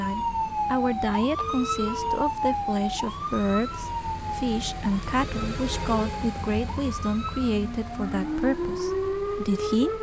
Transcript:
Our diet consists of the flesh of birds, fish, and cattle, which God with great wisdom created for that purpose. Did he?